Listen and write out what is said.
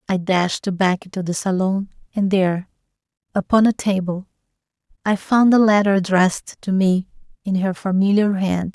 I dashed back into the salon, and there, upon a table, I found a letter addressed to me in her familiar hand.